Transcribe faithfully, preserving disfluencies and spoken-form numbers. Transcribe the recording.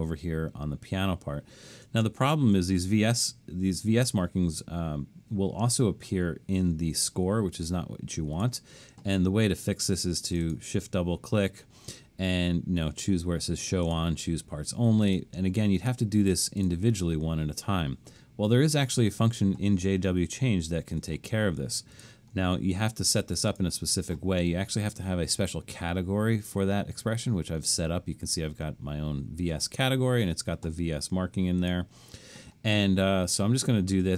over here on the piano part. Now the problem is these V S these V S markings um, will also appear in the score, which is not what you want. And the way to fix this is to shift double click and you know choose where it says show on, choose parts only. And again, you'd have to do this individually one at a time. Well, there is actually a function in J W Change that can take care of this. Now you have to set this up in a specific way. You actually have to have a special category for that expression, which I've set up. You can see I've got my own V S category and it's got the V S marking in there. And uh, so I'm just going to do this.